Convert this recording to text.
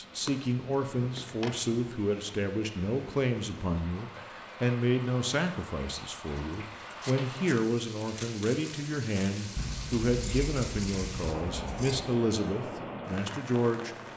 seeking orphans, forsooth, who had established no claims upon you, and made no sacrifices for you, when here was an orphan ready to your hand, who had given up in your cause, Miss Elizabeth, Master George,